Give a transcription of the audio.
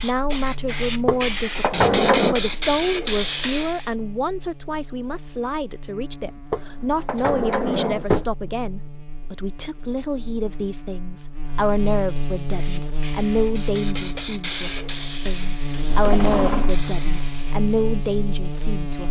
Now matters were more difficult, for the stones were fewer, and once or twice we must slide to reach them, not knowing if we should ever stop again. But we took little heed of these things. Our nerves were deadened, and no danger seemed to affect us.